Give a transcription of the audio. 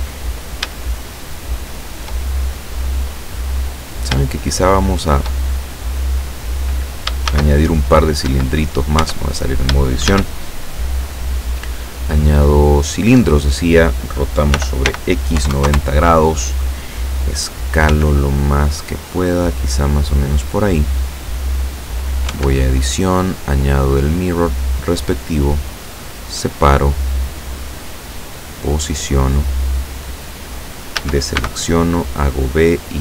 Saben que quizá vamos a añadir un par de cilindritos más. Voy a salir en modo edición, añado cilindros, decía, rotamos sobre X 90 grados, escalo lo más que pueda, quizá más o menos por ahí. Voy a edición, añado el mirror respectivo, separo, posiciono, deselecciono, hago B y